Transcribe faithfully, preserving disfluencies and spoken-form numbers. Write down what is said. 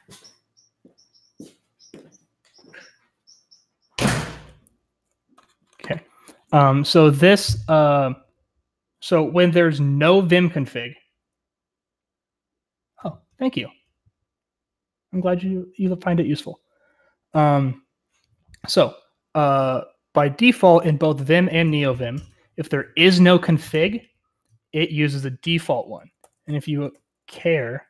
Okay. Um, so this, uh, so when there's no Vim config. Oh, thank you. I'm glad you, you find it useful. Um, so uh, by default in both Vim and NeoVim, if there is no config, it uses the default one. And if you care,